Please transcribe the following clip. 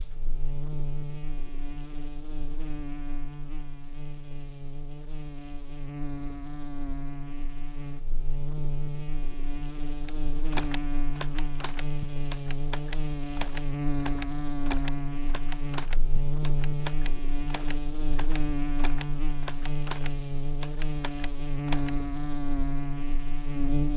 (no speech)